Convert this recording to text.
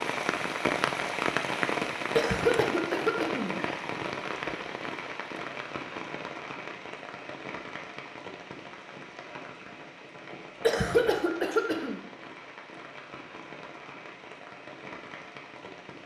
(no speech)